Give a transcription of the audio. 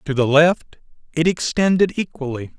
To the left, it extended equally.